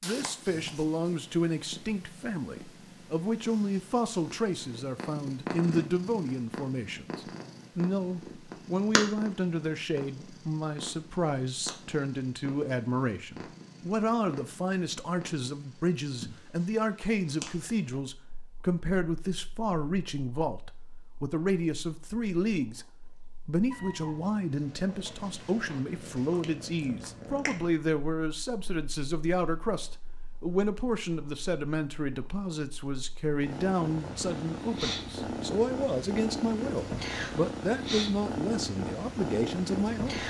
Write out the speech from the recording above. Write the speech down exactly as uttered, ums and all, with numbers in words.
This fish belongs to an extinct family, of which only fossil traces are found in the Devonian formations. No, when we arrived under their shade, my surprise turned into admiration. What are the finest arches of bridges and the arcades of cathedrals compared with this far-reaching vault, with a radius of three leagues, beneath which a wide and tempest-tossed ocean may flow at its ease? Probably there were subsidences of the outer crust, when a portion of the sedimentary deposits was carried down sudden openings. So I was, against my will, but that does not lessen the obligations of my oath.